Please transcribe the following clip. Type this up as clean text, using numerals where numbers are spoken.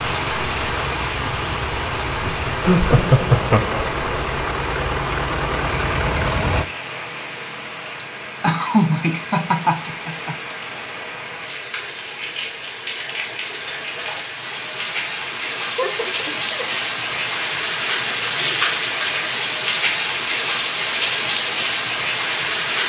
Oh my god.